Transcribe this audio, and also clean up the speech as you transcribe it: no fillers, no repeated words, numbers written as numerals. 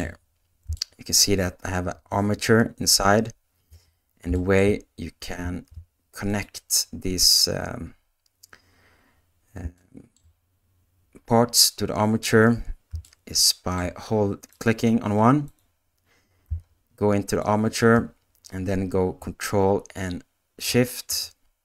There, you can see that I have an armature inside, and the way you can connect these parts to the armature is by clicking on one, go into the armature, and then go Control and Shift,